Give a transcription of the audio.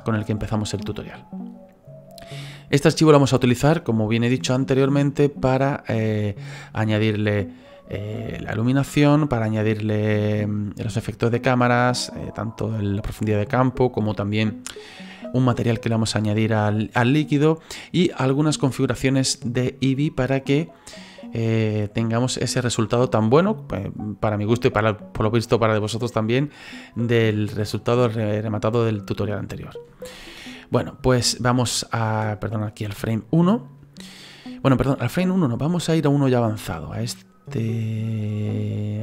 con el que empezamos el tutorial. Este archivo lo vamos a utilizar, como bien he dicho anteriormente, para añadirle la iluminación, para añadirle los efectos de cámaras, tanto en la profundidad de campo como también un material que le vamos a añadir al líquido y algunas configuraciones de Eevee para que tengamos ese resultado tan bueno, para mi gusto y por lo visto para de vosotros también, del resultado rematado del tutorial anterior. Bueno, pues vamos a, perdón, aquí al frame 1. Bueno, perdón, al frame 1 no, vamos a ir a uno ya avanzado, a este